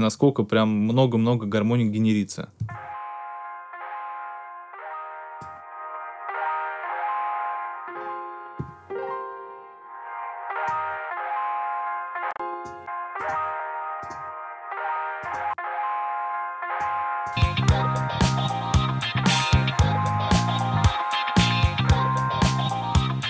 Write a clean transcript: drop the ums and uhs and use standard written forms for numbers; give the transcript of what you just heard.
насколько прям много-много гармоник генерится.